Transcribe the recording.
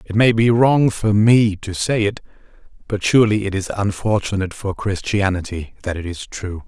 It may be wrong for me to say it, but surely it is unfortunate for Christianity that it is true.